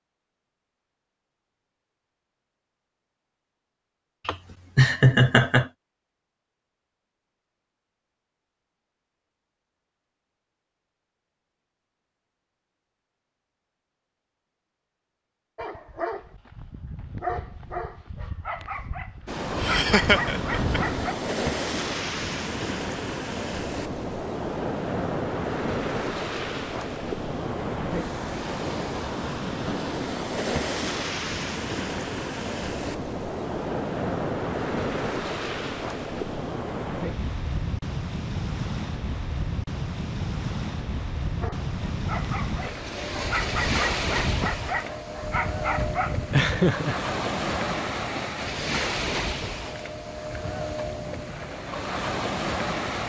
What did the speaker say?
(no speech)